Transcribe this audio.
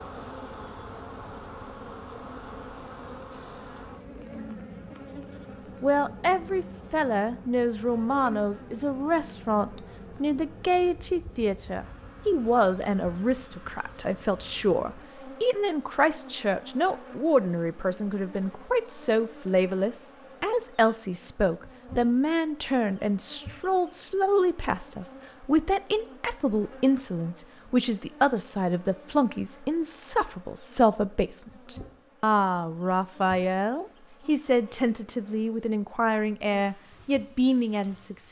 Well, every feller knows Romano's is a restaurant near the Gaiety Theatre. He was an aristocrat, I felt sure. Eton in Christchurch, no ordinary person could have been quite so flavourless. As Elsie spoke, the man turned and strolled slowly past us, with that ineffable insolence which is the other side of the flunkey's insufferable self-abasement. "Ah, Raphael?" he said tentatively, with an inquiring air, yet beaming at his success.